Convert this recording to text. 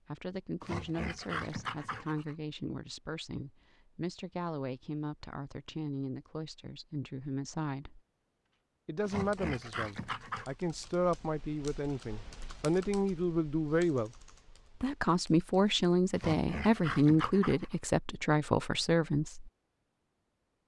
After the conclusion of the service, as the congregation were dispersing, Mr. Galloway came up to Arthur Channing in the cloisters and drew him aside. "It doesn't matter, Mrs. Wren. I can stir up my tea with anything. A knitting needle will do very well." "That cost me 4 shillings a day, everything included, except a trifle for servants."